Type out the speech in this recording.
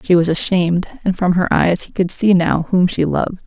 She was ashamed, and from her eyes he could see now whom she loved.